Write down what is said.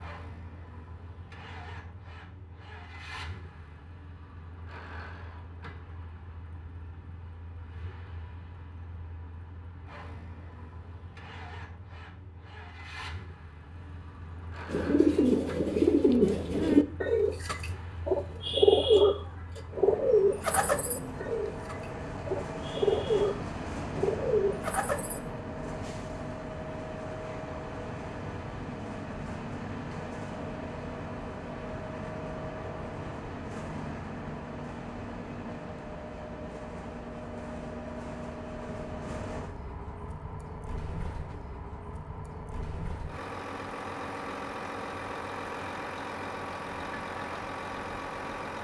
(no speech)